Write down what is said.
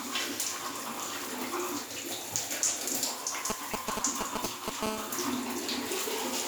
(no speech)